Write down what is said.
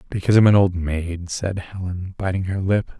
"Because I'm an old maid," said Helen, biting her lip.